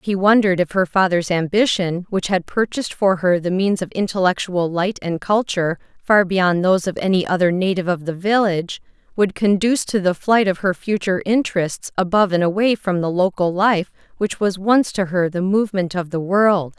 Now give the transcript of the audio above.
He wondered if her father's ambition, which had purchased for her the means of intellectual light and culture far beyond those of any other native of the village, would conduce to the flight of her future interests above and away from the local life which was once to her the movement of the world.